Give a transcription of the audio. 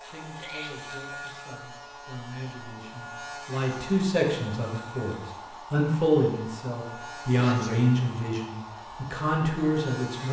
Lie two sections on the quartz, unfolding itself beyond range of vision, the contours of its